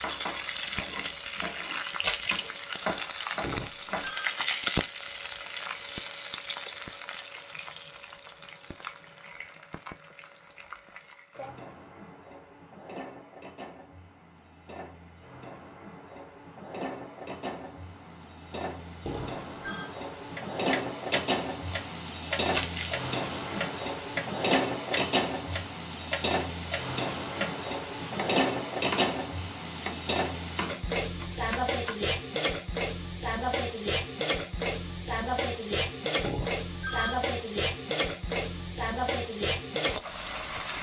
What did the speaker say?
(no speech)